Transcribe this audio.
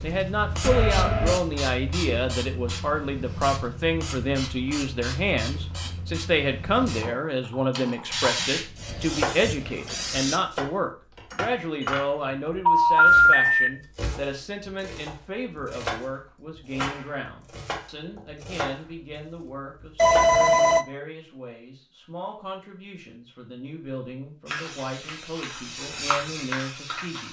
They had not fully outgrown the idea that it was hardly the proper thing for them to use their hands, since they had come there, as one of them expressed it, to be educated and not to work. Gradually, though, I noted with satisfaction that a sentiment in favor of work was gaining ground. Edison again began the work of securing in various ways small contributions for the new building from the white and colored people in and near Tuskegee.